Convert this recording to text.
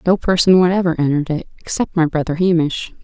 No person would ever enter it, except my brother Hamish.